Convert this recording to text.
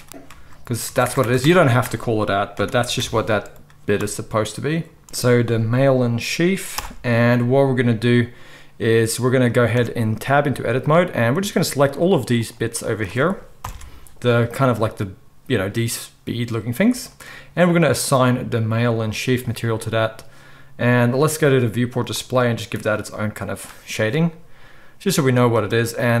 because that's what it is. You don't have to call it out, but that's just what that bit is supposed to be. So the Malin sheaf, and what we're gonna do is we're gonna go ahead and tab into edit mode, and we're just gonna select all of these bits over here, the kind of like the, you know, these bead looking things, and we're gonna assign the Malin sheaf material to that. And let's go to the viewport display and just give that its own kind of shading, just so we know what it is. And